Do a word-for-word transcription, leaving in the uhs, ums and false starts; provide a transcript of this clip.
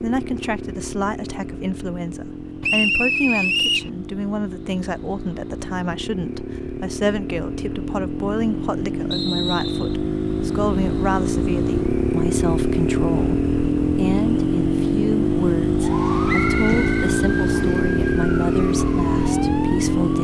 Then I contracted a slight attack of influenza, and in poking around the kitchen, doing one of the things I oughtn't at the time I shouldn't, my servant girl tipped a pot of boiling hot liquor over my right foot, scalding it rather severely. My self-control. And in few words, I've told the simple story of my mother's last peaceful day.